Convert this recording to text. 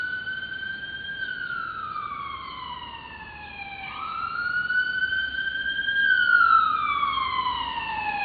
(no speech)